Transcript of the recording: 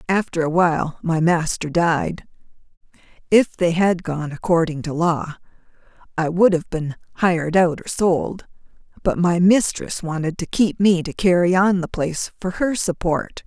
After a while, my master died. If they had gone according to law, I would have been hired out or sold, but my mistress wanted to keep me to carry on the place for her support.